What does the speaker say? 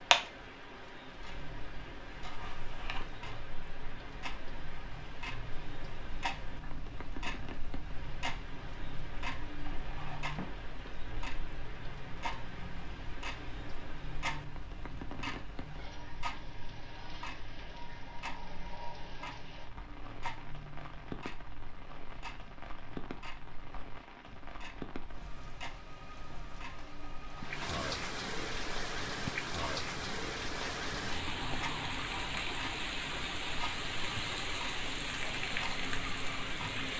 (no speech)